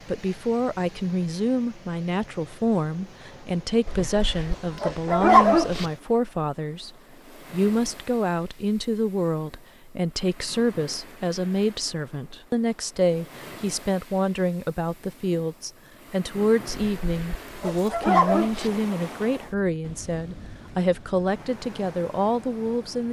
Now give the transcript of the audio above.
But before I can resume my natural form and take possession of the belongings of my forefathers, you must go out into the world and take service as a maidservant." The next day he spent wandering about the fields, and towards evening the wolf came running to him in a great hurry and said, "I have collected together all the wolves in the